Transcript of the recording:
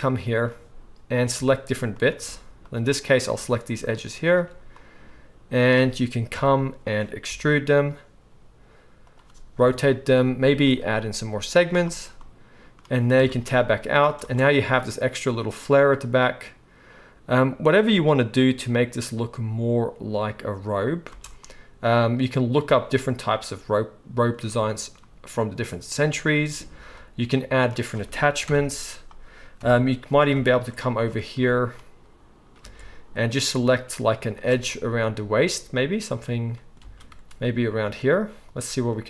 come here and select different bits. In this case, I'll select these edges here, and you can come and extrude them, rotate them, maybe add in some more segments, and now you can tab back out, and now you have this extra little flare at the back. Whatever you want to do to make this look more like a robe. You can look up different types of robe designs from the different centuries. You can add different attachments. You might even be able to come over here and just select like an edge around the waist, maybe something maybe around here. Let's see what we